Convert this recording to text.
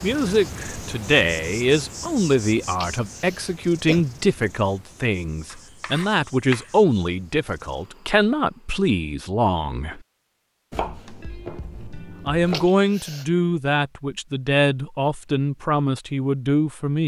Music today is only the art of executing difficult things, and that which is only difficult cannot please long. I am going to do that which the dead often promised he would do for me.